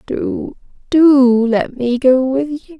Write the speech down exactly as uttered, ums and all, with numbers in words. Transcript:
Do, do let me go with you.